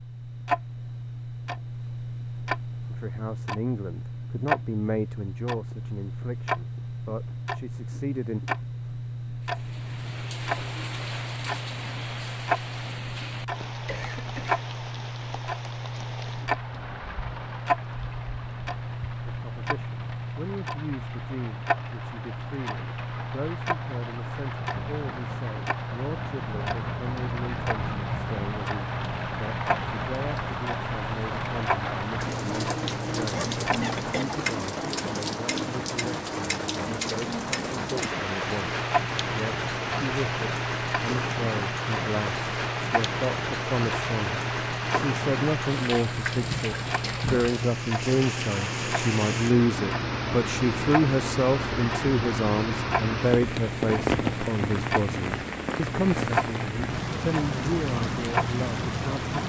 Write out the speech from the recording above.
The country house in England could not be made to endure such an infliction, but she succeeded in proposition. When you abuse the deed which you did freely, those who heard in the sentence will already say, your giblet will come with the intention of staying a week, but the day after the attempt made upon him by Mr. Mason was known, he devised to make an absolute arrest of him and to go to Castle Hawthorne at once. Yet he wished that Anna Clow at last to adopt the promised sentence. She said nothing more to fix it, fearing that in doing so she might lose it, but she threw herself into his arms and buried her face upon his bosom. "It has come," said Rosalie, "to tell you the real idea of love which marks the